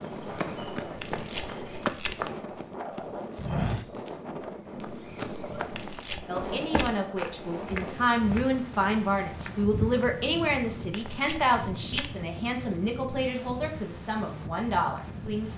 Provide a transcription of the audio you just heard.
Well, any one of which will in time ruin fine varnish. We will deliver anywhere in the city 10,000 sheets and a handsome nickel-plated holder for the sum of $1. Wings